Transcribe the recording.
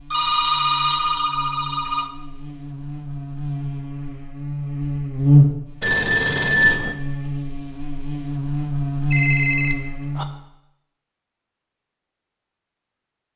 (no speech)